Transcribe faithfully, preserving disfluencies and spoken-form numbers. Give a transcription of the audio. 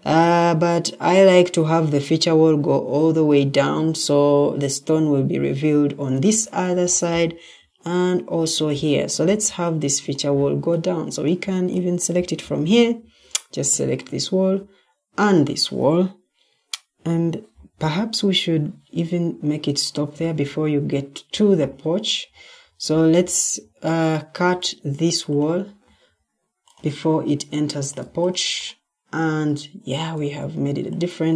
Uh, but I like to have the feature wall go all the way down, so the stone will be revealed on this other side and also here. So let's have this feature wall go down. So we can even select it from here. Just select this wall and this wall, and perhaps we should even make it stop there before you get to the porch. So let's uh, cut this wall before it enters the porch. And yeah, we have made it a difference.